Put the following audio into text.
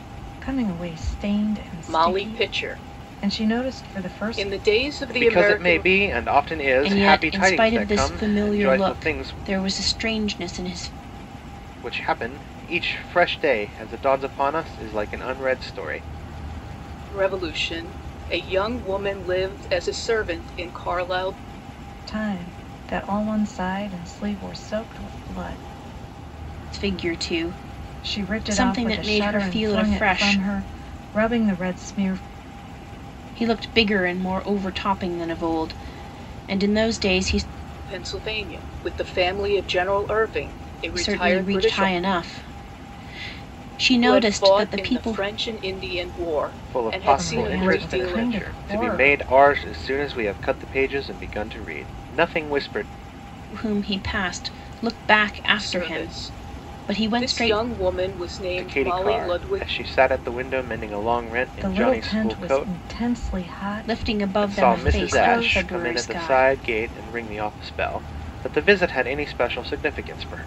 coming away stained and sticky. Molly Pitcher. And she noticed for the first in the days of the because American... it may be, and often is, and yet, happy tidings that come, in spite of this familiar look, things there was a strangeness in his... which happen each fresh day as it dawns upon us is like an unread story. Revolution. A young woman lived as a servant in Carlisle. Time that all one side and sleeve were soaked with blood. Figure 2. She ripped it something off with that made her feel it afresh. From her, rubbing the red smear. He looked bigger and more overtopping than of old, and in those days he... Pennsylvania, with the family of General Irving, a retired certainly reached British high enough. She noticed that the people... the French and Indian War, full of possible interest and adventure, to be made ours as soon as we have cut the pages and begun to read. Nothing whispered. Whom he passed looked back after him, but he went straight... This young woman was named Molly Ludwig. As she sat at the window mending a long rent in Johnny's school coat, intensely hot, lifting above them a face of Mrs. Ash come in at the side gate and ring the office bell, that the visit had any special significance for her.